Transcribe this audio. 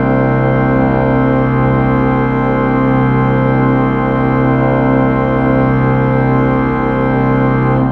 (no speech)